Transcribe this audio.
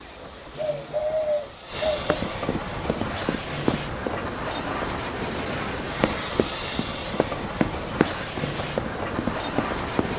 (no speech)